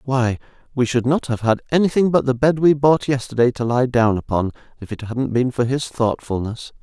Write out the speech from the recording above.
Why, we should not have had anything but the bed we bought yesterday to lie down upon, if it hadn't been for his thoughtfulness.